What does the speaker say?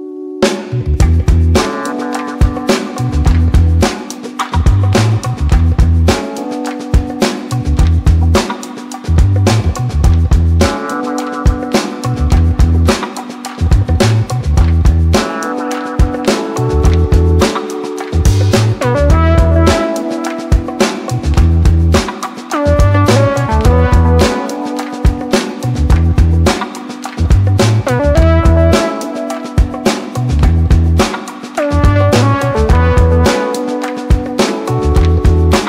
(no speech)